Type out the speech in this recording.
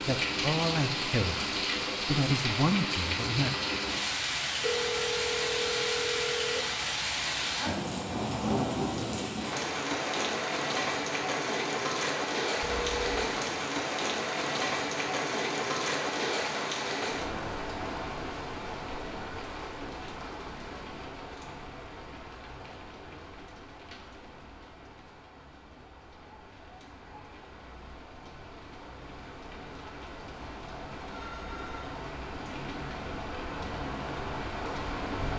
That's all I care about. But that is one thing that matters.